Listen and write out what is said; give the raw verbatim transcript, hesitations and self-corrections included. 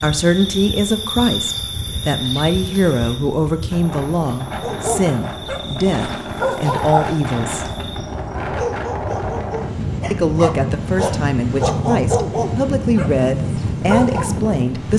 Our certainty is of Christ, that mighty hero who overcame the law, sin, death, and all evils. Take a look at the first time in which Christ publicly read and explained the